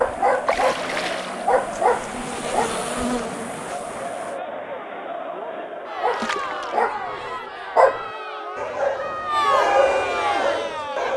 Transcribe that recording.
(no speech)